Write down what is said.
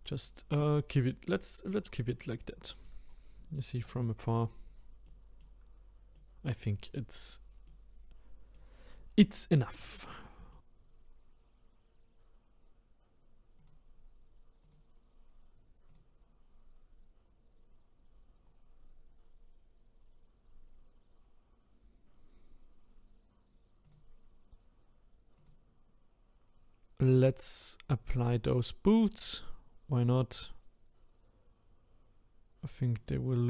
Just keep it. Let's keep it like that. You see from afar. I think it's enough. Let's apply those boots. Why not? I think they will